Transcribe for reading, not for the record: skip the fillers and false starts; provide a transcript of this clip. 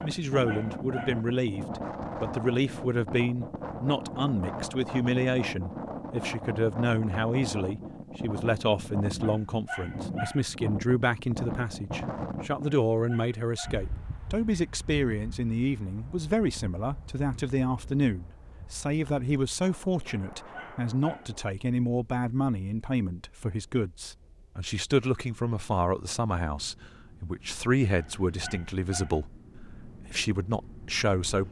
Mrs. Rowland would have been relieved, but the relief would have been not unmixed with humiliation if she could have known how easily she was let off in this long conference. Miss Miskin drew back into the passage, shut the door and made her escape. Toby's experience in the evening was very similar to that of the afternoon, save that he was so fortunate as not to take any more bad money in payment for his goods. And she stood looking from afar at the summer house, in which 3 heads were distinctly visible. If she would not show so